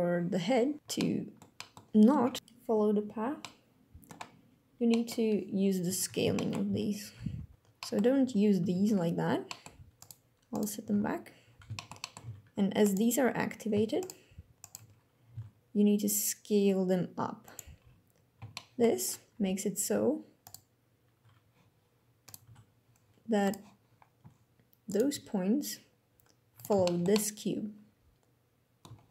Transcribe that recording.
for the head to not follow the path, you need to use the scaling of these. So don't use these like that. I'll set them back. And as these are activated, you need to scale them up. This makes it so that those points follow this cube.